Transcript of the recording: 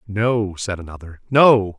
"No," said another. "No."